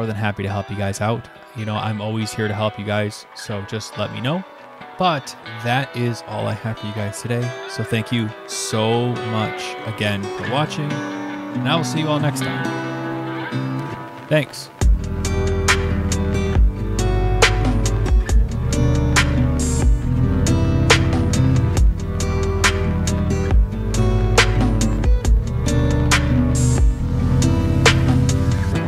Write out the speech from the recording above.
more than happy to help you guys out. You know, I'm always here to help you guys, so just let me know. But that is all I have for you guys today. So thank you so much again for watching, and I will see you all next time. Thanks.